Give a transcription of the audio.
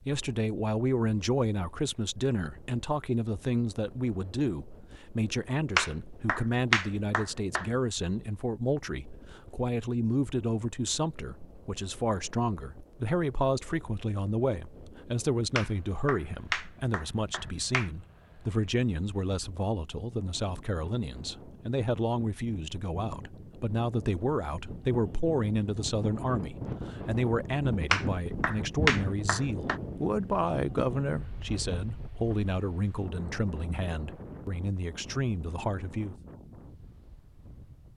Yesterday, while we were enjoying our Christmas dinner and talking of the things that we would do, Major Anderson, who commanded the United States garrison in Fort Moultrie, quietly moved it over to Sumter, which is far stronger. But Harry paused frequently on the way, as there was nothing to hurry him, and there was much to be seen. The Virginians were less volatile than the South Carolinians, and they had long refused to go out. But now that they were out, they were pouring into the Southern Army, and they were animated by an extraordinary zeal. "Goodbye, Governor," she said, holding out a wrinkled and trembling hand, in the extreme to the heart of youth.